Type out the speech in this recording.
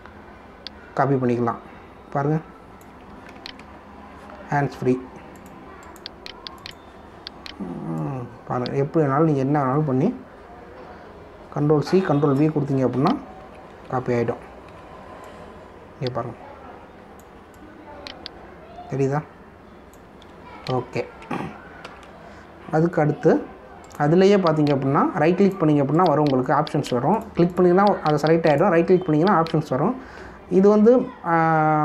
Copy பண்ணிக்கலாம். பாருங்கள், hands free. பாருங்கள், எப்படி வேணாலும் நீங்கள் என்ன வேணாலும் பண்ணி Ctrl+C Ctrl+V கொடுத்தீங்க அப்படின்னா காப்பி ஆகிடும். இங்கே பாருங்கள், தெரியுதா? ஓகே. அதுக்கு அடுத்து அதுலேயே பார்த்தீங்க அப்படின்னா ரைட் கிளிக் பண்ணிங்க அப்படின்னா வரும், உங்களுக்கு ஆப்ஷன்ஸ் வரும். கிளிக் பண்ணிங்கன்னா அது செலக்ட் ஆகிடும். ரைட் கிளிக் பண்ணிங்கன்னா ஆப்ஷன்ஸ் வரும். இது வந்து